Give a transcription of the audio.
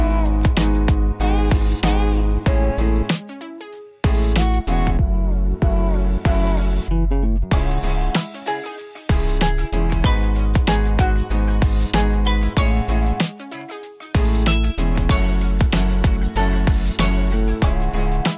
(no speech)